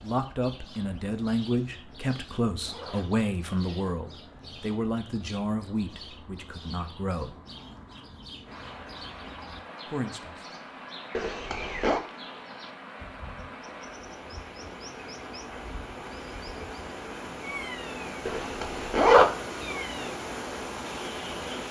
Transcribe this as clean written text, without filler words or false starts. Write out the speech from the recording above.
Locked up in a dead language, kept close, away from the world, they were like the jar of wheat which could not grow. For instance,